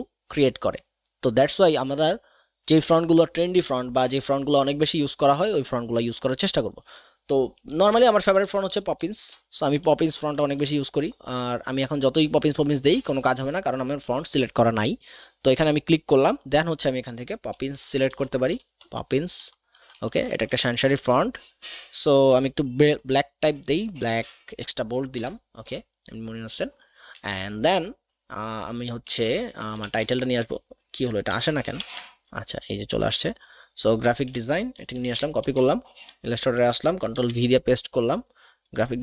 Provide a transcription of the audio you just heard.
Create করে। তো that's why আমরা যে ফন্টগুলো ট্রেন্ডি ফন্ট বা যে ফন্টগুলো অনেক বেশি ইউজ করা হয় ওই ফন্টগুলো ইউজ করার চেষ্টা করব। তো নর্মালি আমার ফেভারিট ফন্ট হচ্ছে পপিন্স, সো আমি পপিন্স ফন্টটা অনেক বেশি ইউজ করি। আর আমি এখন যতই পপিন্স দেই কোনো কাজ হবে না, কারণ আমার ফন্ট সিলেক্ট করা নাই। তো এখানে আমি ক্লিক করলাম, দেন হচ্ছে আমি এখান থেকে পপিন্স সিলেক্ট করতে পারি, পপিন্স। ওকে, এটা একটা সানশারি ফন্ট, সো আমি একটু ব্ল্যাক টাইপ দিই, ব্ল্যাক এক্সট্রা বোল্ড দিলাম। ওকে, মনে হচ্ছেন। অ্যান্ড দেন আমি হচ্ছে আমার টাইটেলটা নিয়ে আসবো। কী হলো, এটা আসে না কেন? আচ্ছা, এই যে চলে আসছে। সো গ্রাফিক ডিজাইন এটা নিয়ে আসলাম, কপি করলাম, ইলাস্ট্রেটরে আসলাম, কন্ট্রোল ভি দিয়ে পেস্ট করলাম, গ্রাফিক